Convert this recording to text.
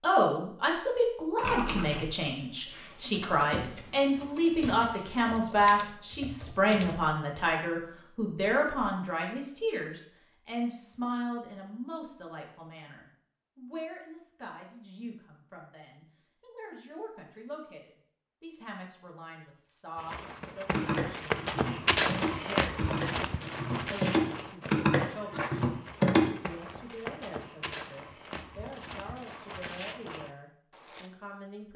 "Oh, I shall be glad to make a change," she cried, and leaping off the camel's back, she sprang upon the tiger, who thereupon dried his tears and smiled in a most delightful manner. "Where in the sky did you come from, then? And where is your country located?" These hammocks were lined with soft, silky cushions, so very pretty. Olivia to the small children. "There is a deal to bear there," said the ship. "There are sorrows to bear everywhere, and common